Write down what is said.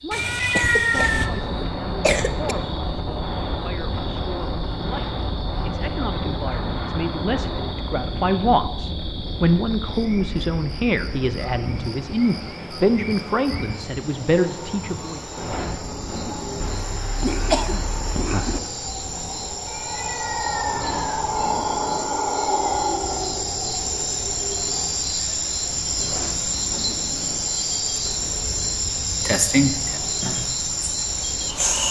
Its economic environment is made less fit to gratify wants. When one combs his own hair, he is adding to his income. Benjamin Franklin said it was better to teach a boy. Testing.